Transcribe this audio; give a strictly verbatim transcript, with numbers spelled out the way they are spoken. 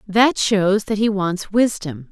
That shows that he wants wisdom.